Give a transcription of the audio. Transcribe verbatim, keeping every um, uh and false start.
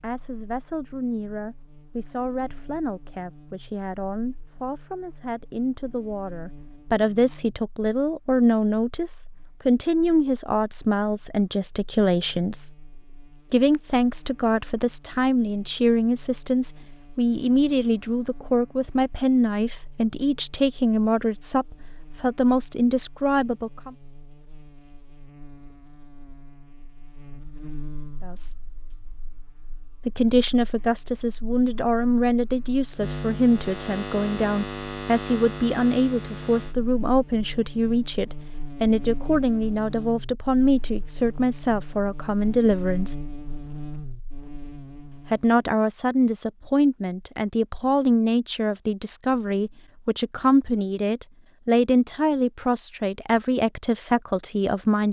As his vessel drew nearer, we saw a red flannel cap, which he had on, fall from his head into the water, but of this he took little or no notice, continuing his odd smiles and gesticulations. Giving thanks to God for this timely and cheering assistance, we immediately drew the cork with my penknife, and each taking a moderate sup, felt the most indescribable comfort. The condition of Augustus's wounded arm rendered it useless for him to attempt going down, as he would be unable to force the room open should he reach it, and it accordingly now devolved upon me to exert myself for our common deliverance. Had not our sudden disappointment, and the appalling nature of the discovery which accompanied it, laid entirely prostrate every active faculty of mind